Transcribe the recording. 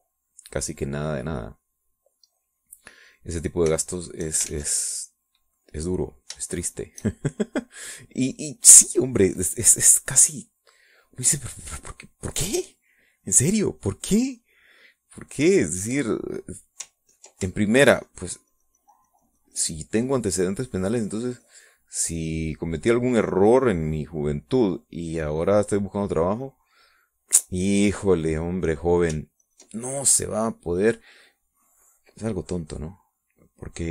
casi que nada de nada. Ese tipo de gastos es duro, es triste. y sí, hombre, es casi... Dice, ¿por qué? ¿En serio? ¿Por qué? ¿Por qué? Es decir, en primera, pues, si tengo antecedentes penales, entonces, si cometí algún error en mi juventud y ahora estoy buscando trabajo, híjole, hombre joven, no se va a poder. Es algo tonto, ¿no? Porque